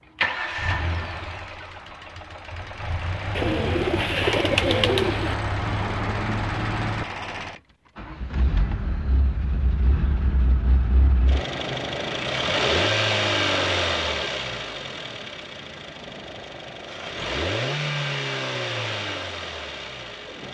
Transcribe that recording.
(no speech)